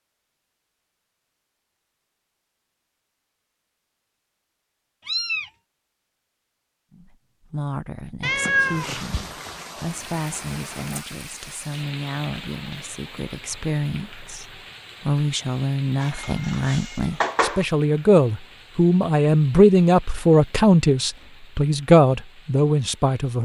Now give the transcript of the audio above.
Martyr and executioner. Let's fasten these images to some reality in our secret experience, where we shall learn nothing rightly. Especially a girl, whom I am breeding up for a countess. Please God, though in spite of her